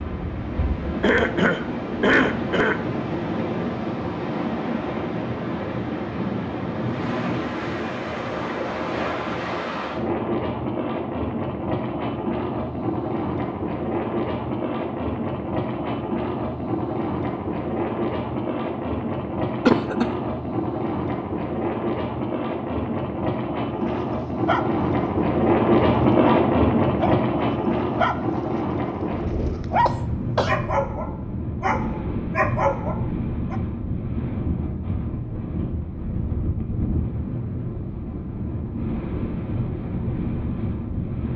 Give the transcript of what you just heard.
(no speech)